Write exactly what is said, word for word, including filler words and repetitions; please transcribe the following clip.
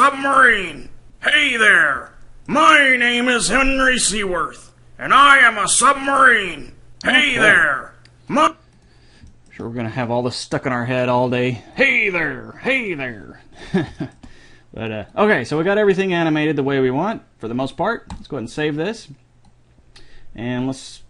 submarine. Hey there, my name is Henry Seaworth, and I am a submarine. Hey okay. there. My sure we're going to have all this stuck in our head all day. Hey there, hey there. But, uh, okay, so we got everything animated the way we want, for the most part. Let's go ahead and save this. And let's